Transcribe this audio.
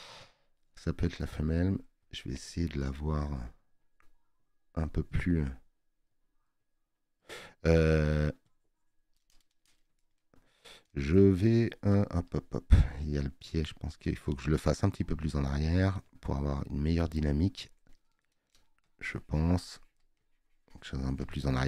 Ça peut être la femelle. Je vais essayer de la voir un peu plus... je vais... hop. Il y a le pied, je pense qu'il faut que je le fasse un petit peu plus en arrière pour avoir une meilleure dynamique. Je pense. Quelque chose un peu plus en arrière.